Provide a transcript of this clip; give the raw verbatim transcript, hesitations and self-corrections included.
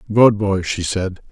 "Good boy," she said.